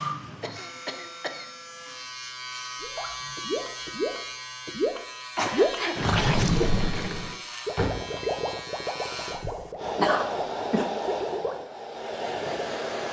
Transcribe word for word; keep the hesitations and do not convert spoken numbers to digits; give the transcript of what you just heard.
(no speech)